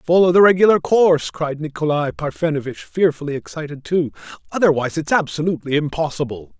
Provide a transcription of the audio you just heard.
"Follow the regular course," cried Nikolai Parfenovitch, fearfully excited too. "Otherwise it's absolutely impossible."